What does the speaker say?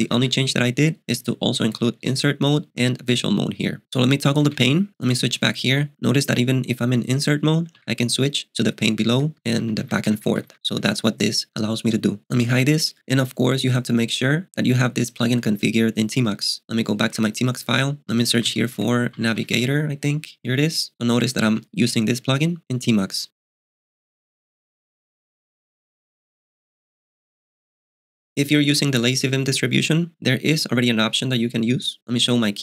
The only change that I did is to also include insert mode and visual mode here. So let me toggle the pane. Let me switch back here. Notice that even if I'm in insert mode, I can switch to the pane below and back and forth. So that's what this allows me to do. Let me hide this. And of course, you have to make sure that you have this plugin configured in Tmux. Let me go back to my Tmux file. Let me search here for Navigator, I think. Here it is. So notice that I'm using this plugin in Tmux. If you're using the lazy Vim distribution, there is already an option that you can use. Let me show my